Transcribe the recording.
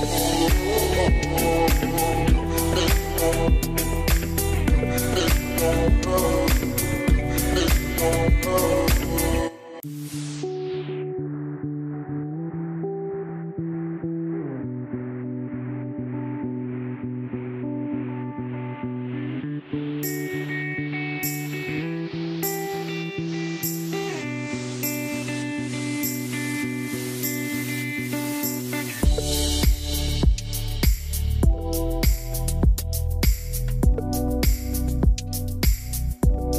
(no speech)